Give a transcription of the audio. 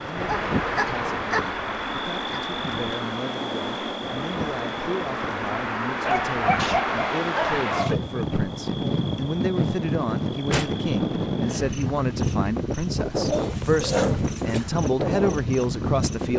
For a prince, and when they were fitted on, he went to the king and said he wanted to find the princess. First, Anne tumbled head over heels across the field